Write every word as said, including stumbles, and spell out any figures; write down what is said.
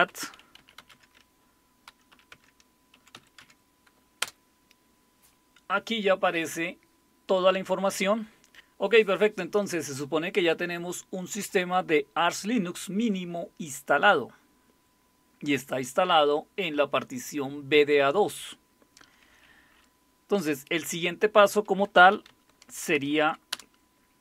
that. Aquí ya aparece toda la información. Ok, perfecto. Entonces se supone que ya tenemos un sistema de Arch Linux mínimo instalado. Y está instalado en la partición B D A dos. Entonces el siguiente paso como tal sería